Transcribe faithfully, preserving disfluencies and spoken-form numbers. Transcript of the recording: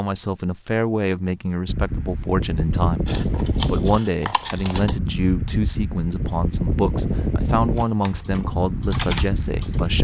myself in a fair way of making a respectable fortune in time. But one day, having lent a Jew two sequins upon some books, I found one amongst them called Le Sagesse by